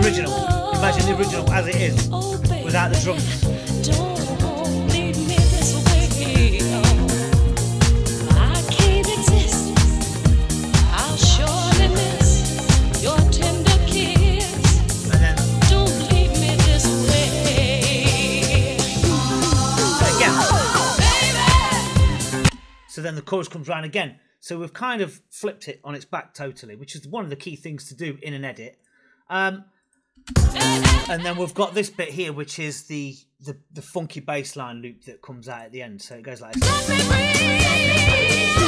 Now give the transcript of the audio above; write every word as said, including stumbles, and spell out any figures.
Original. Imagine the original as it is, without the drums. So then the chorus comes round again. So we've kind of flipped it on its back totally, which is one of the key things to do in an edit. Um, and then we've got this bit here, which is the, the, the funky bass line loop that comes out at the end. So it goes like this.